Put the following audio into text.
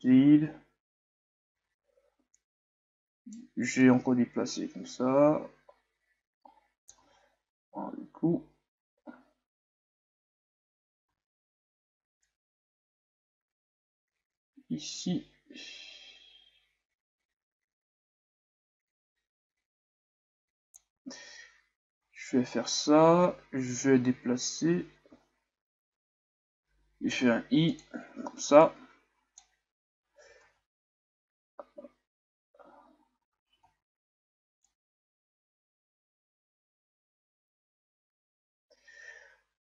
vide. J'ai encore déplacé comme ça. Du coup, ici, je vais faire ça, je vais déplacer, je fais un I, comme ça.